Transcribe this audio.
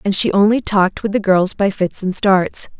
and she only talked with the girls by fits and starts.